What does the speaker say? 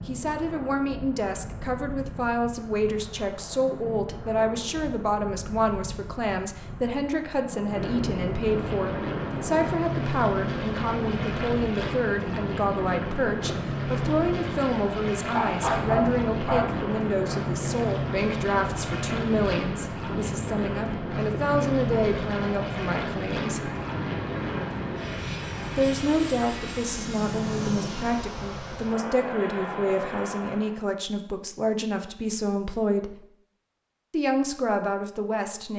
He sat at a worm-eaten desk, covered with files of waiters' checks so old that I was sure the bottomest one was for clams that Hendrik Hudson had eaten and paid for. Cypher had the power, in common with Napoleon III and the goggle-eyed Perch, of throwing a film over his eyes, rendering opaque the windows of his soul. "Bank drafts for $2 million, was his summing up, "and $1,000 a day piling up for my claims." There is no doubt that this is not only the most practical, but the most decorative way of housing any collection of books large enough to be so employed. The young scrub out of the West